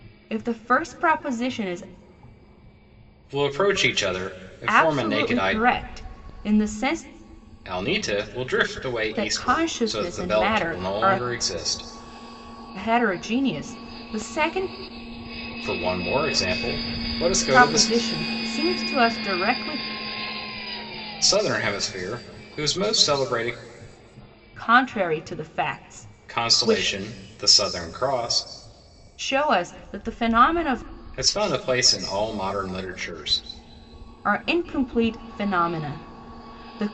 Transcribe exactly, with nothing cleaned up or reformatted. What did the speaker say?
If the first proposition is we'll approach each other and form a naked idea. Correct, in the sense Alnita will drift away eastward, so that the belt will no longer exist. Heterogeneous. The second, for one more example, let us go proposition to the seems to us directly southern hemisphere, whose most celebrated, contrary to the facts, constellation, which, the Southern Cross, show us that the phenomena of has found a place in all modern literatures, are incomplete phenomena.